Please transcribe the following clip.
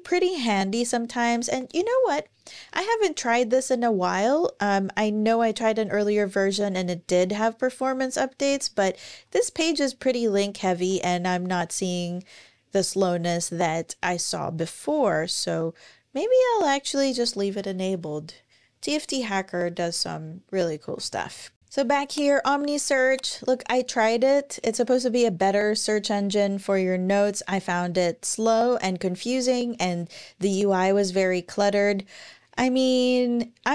pretty handy sometimes. And you know what? I haven't tried this in a while. I know I tried an earlier version and it did have performance updates, but this page is pretty link heavy and I'm not seeing the slowness that I saw before. So maybe I'll actually just leave it enabled. TFT Hacker does some really cool stuff. So back here, OmniSearch, look, I tried it. It's supposed to be a better search engine for your notes. I found it slow and confusing and the UI was very cluttered. I mean, I'm